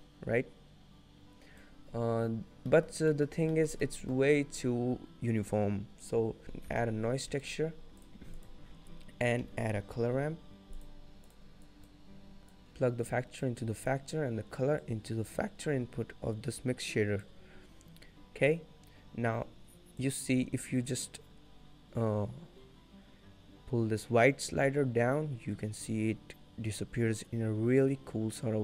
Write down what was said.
right? But the thing is, it's way too uniform. So add a noise texture and add a color ramp. Plug the factor into the factor and the color into the factor input of this mix shader. Okay, now you see, if you just pull this white slider down, you can see it disappears in a really cool sort of